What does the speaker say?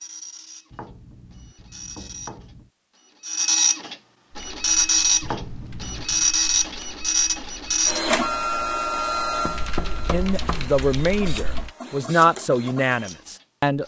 In the remainder was not so unanimous, and